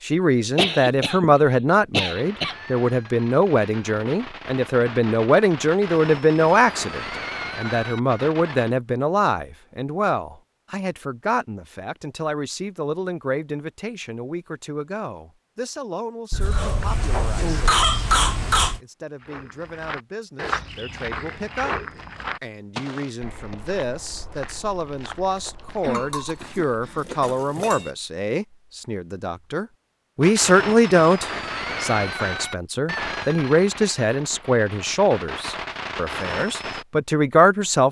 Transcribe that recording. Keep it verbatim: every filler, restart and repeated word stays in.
She reasoned that if her mother had not married, there would have been no wedding journey, and if there had been no wedding journey, there would have been no accident, and that her mother would then have been alive and well. I had forgotten the fact until I received the little engraved invitation a week or two ago. This alone will serve to popularize it. Instead of being driven out of business, their trade will pick up. And you reasoned from this that Sullivan's lost cord is a cure for cholera morbus, eh? Sneered the doctor. We certainly don't, sighed Frank Spencer. Then he raised his head and squared his shoulders. Her affairs, but to regard herself